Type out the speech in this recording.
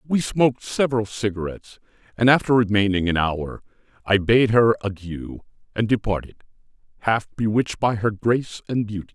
We smoked several cigarettes, and after remaining an hour, I bade her adieu, and departed, half bewitched by her grace and beauty.